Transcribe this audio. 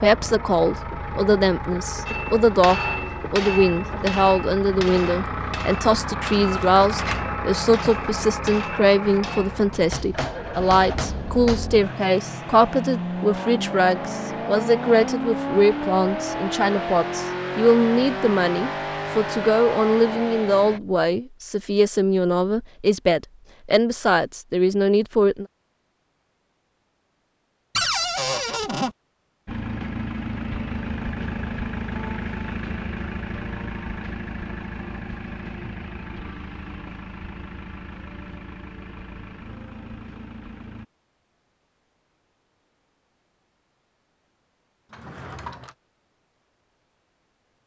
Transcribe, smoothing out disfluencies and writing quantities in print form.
Perhaps the cold, or the dampness, or the dark, or the wind that howled under the window and tossed the trees roused a sort of persistent craving for the fantastic. A light, cool staircase, carpeted with rich rugs, was decorated with rare plants in china pots. "You will need the money, for to go on living in the old way, Sofia Semyonovna, is bad. And besides, there is no need for it now."